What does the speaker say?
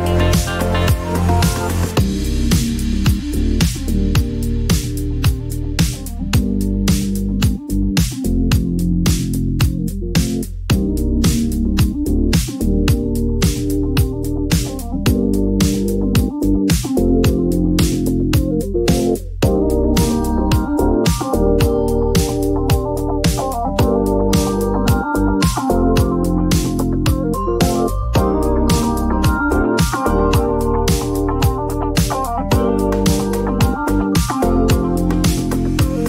(no speech)